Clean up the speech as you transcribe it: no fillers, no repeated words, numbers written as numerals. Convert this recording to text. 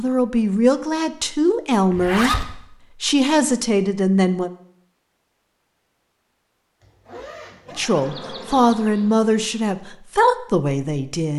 Mother'll be real glad too, Elmer. She hesitated and then went. Father and Mother should have felt the way they did.